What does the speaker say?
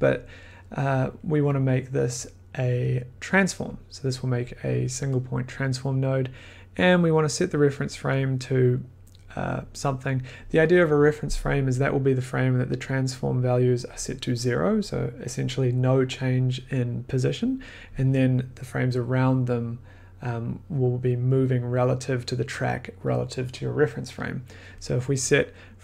but we want to make this a transform. So this will make a single point transform node, and we want to set the reference frame to something. The idea of a reference frame is that will be the frame that the transform values are set to 0, so essentially no change in position, and then the frames around them will be moving relative to the track, relative to your reference frame. So if we set